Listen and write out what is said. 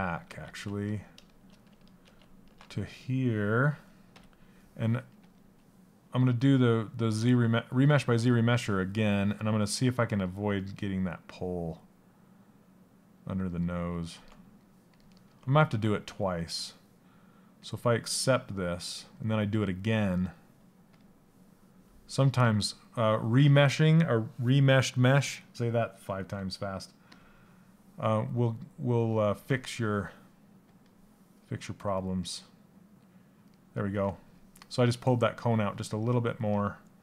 back actually to here, and I'm going to do the Z remesh by Z remesher again, and I'm going to see if I can avoid getting that pull under the nose. I might have to do it twice. So if I accept this and then I do it again, sometimes remeshing or remeshed mesh, say that 5 times fast, will fix your problems. There we go. So I just pulled that cone out just a little bit more.